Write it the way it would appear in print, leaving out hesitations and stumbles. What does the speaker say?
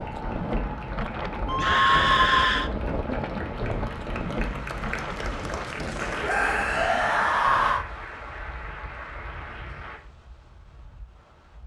(no speech)